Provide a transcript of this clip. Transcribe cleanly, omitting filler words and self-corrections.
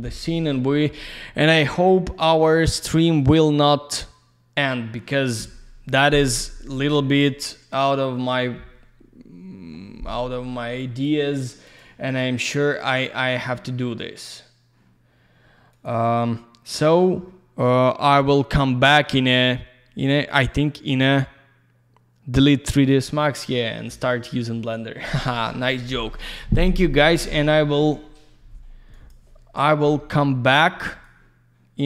the scene, and I hope our stream will not end, because that is a little bit out of my ideas, and I'm sure I have to do this. So I will come back in a delete 3ds Max, yeah, and start using Blender. Haha, nice joke. Thank you guys, and I will come back